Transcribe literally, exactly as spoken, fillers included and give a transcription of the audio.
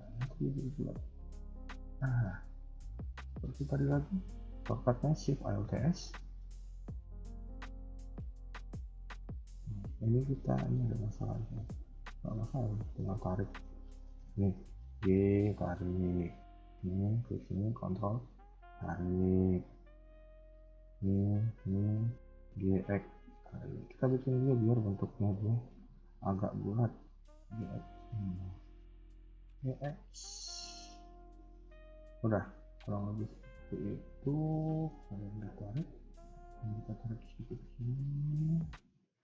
Nah, seperti tadi lagi, shortcutnya Shift Alt S. Ini kita ini ada masalahnya, nggak masalah, tinggal tarik nih, G tarik, ini ke sini kontrol tarik, ini ini G X tarik. Kita bikin ini biar bentuknya dia agak bulat, G X, hmm. G X, udah kurang lebih seperti itu. Kalian tarik, ini kita tarik sedikit sini.